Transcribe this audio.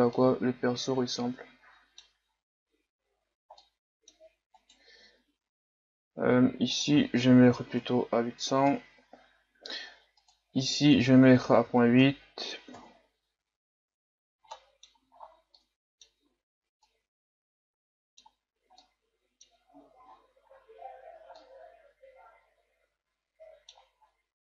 à quoi les persos ressemblent. Ici je vais mettre plutôt à 800. Ici je vais mettre à 0.8.